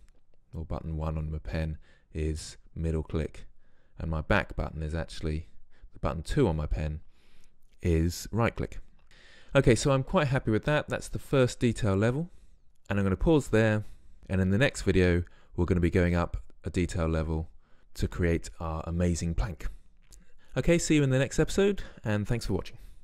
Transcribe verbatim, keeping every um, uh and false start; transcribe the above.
or button one on my pen is middle click, and my back button is actually, the button two on my pen is right click. Okay, so I'm quite happy with that. That's the first detail level, and I'm going to pause there, and in the next video we're going to be going up a detail level to create our amazing plank. Okay, see you in the next episode, and thanks for watching.